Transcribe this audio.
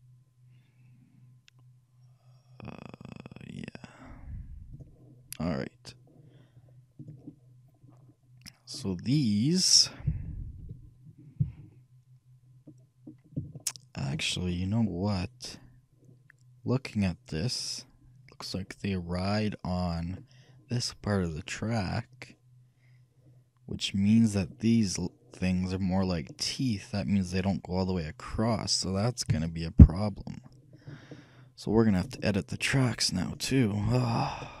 Yeah. All right. So these, actually, you know what? Looking at this, looks like they ride on this part of the track, which means that these things are more like teeth. That means they don't go all the way across, so that's going to be a problem. So we're going to have to edit the tracks now, too.